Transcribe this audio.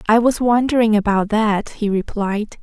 I was wondering about that, he replied.